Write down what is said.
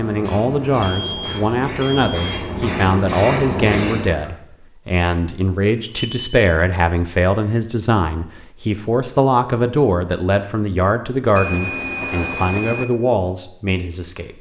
Examining all the jars, one after another, he found that all his gang were dead, and, enraged to despair at having failed in his design, he forced the lock of a door that led from the yard to the garden, and climbing over the walls, made his escape.